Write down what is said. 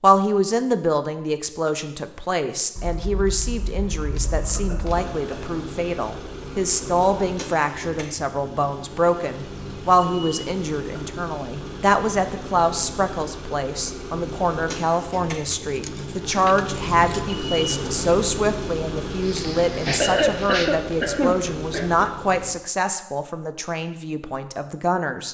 While he was in the building, the explosion took place, and he received injuries that seemed likely to prove fatal, his skull being fractured and several bones broken, while he was injured internally. That was at the Klaus Spreckels place on the corner of California Street. The charge had to be placed so swiftly and the fuse lit in such a hurry that the explosion was not quite successful from the trained viewpoint of the gunners.